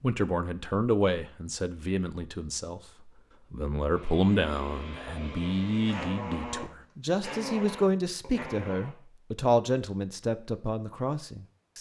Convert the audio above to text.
Winterborn had turned away and said vehemently to himself, "Then let her pull him down, and be to her." Just as he was going to speak to her, a tall gentleman stepped upon the crossing.